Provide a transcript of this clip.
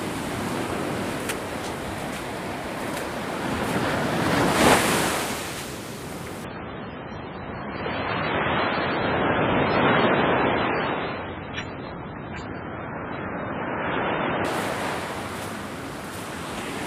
(no speech)